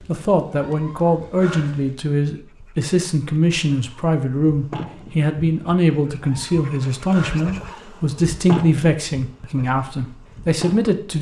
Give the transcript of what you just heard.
The thought that when called urgently to his assistant commissioner's private room, he had been unable to conceal his astonishment was distinctly vexing. Looking after, they submitted to